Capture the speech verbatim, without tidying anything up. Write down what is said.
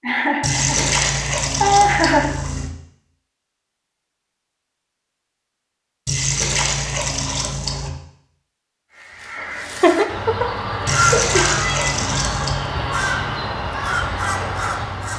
(no speech)